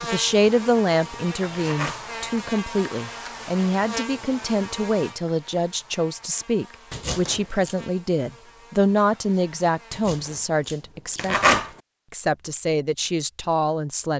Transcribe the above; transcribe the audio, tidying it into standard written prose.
The shade of the lamp intervened too completely, and he had to be content to wait till the judge chose to speak, which he presently did, though not in the exact tones the sergeant expected. "Except to say that she is tall and slender."